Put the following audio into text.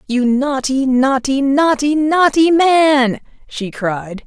"You naughty, naughty, naughty, naughty man!" she cried.